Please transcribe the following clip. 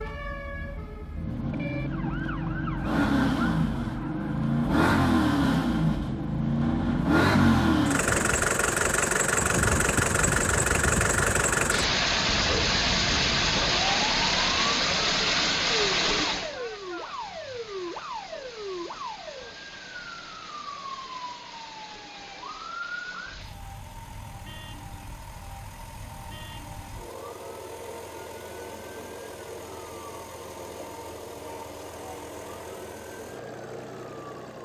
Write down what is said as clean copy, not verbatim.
(no speech)